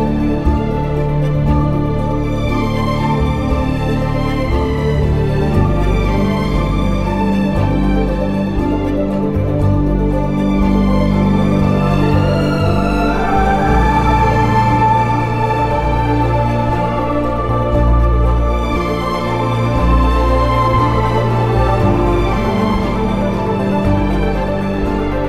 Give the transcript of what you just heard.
(no speech)